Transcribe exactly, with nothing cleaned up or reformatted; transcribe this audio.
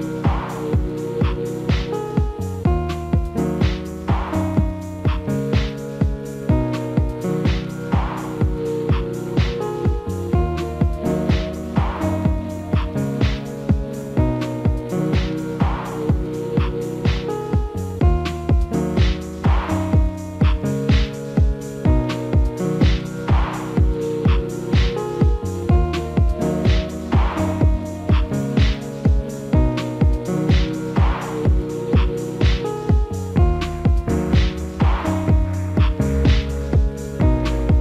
(no speech)